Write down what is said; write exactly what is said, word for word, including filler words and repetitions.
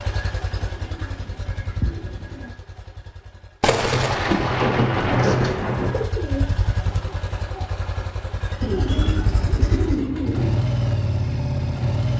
(no speech)